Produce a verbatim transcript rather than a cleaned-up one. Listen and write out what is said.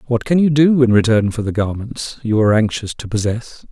What can you do in return for the garments you are anxious to possess?